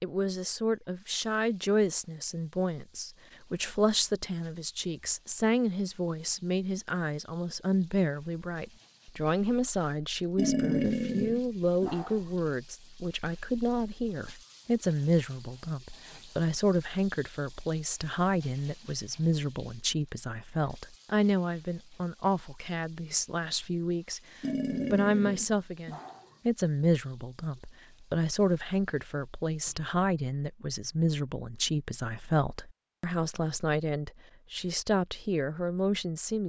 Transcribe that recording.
It was a sort of shy joyousness and buoyance, which flushed the tan of his cheeks, sang in his voice, made his eyes almost unbearably bright. Drawing him aside, she whispered a few low eager words which I could not hear. "It's a miserable dump, but I sort of hankered for a place to hide in that was as miserable and cheap as I felt. I know I've been an awful cad these last few weeks, but I'm myself again. It's a miserable dump, but I sort of hankered for a place to hide in that was as miserable and cheap as I felt. Our house last night and " She stopped here, her emotion seeming